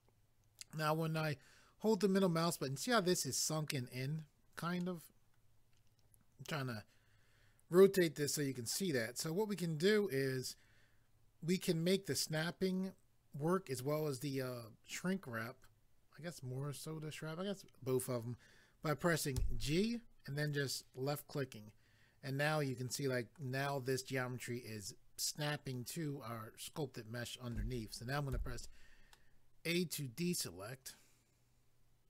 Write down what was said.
Now, when I hold the middle mouse button, see how this is sunken in, kind of? I'm trying to rotate this so you can see that. So what we can do is we can make the snapping work as well as the shrink wrap. I guess more so the strap. I guess both of them by pressing G and then just left clicking. And now you can see, like, now this geometry is snapping to our sculpted mesh underneath. So now I'm going to press A to deselect.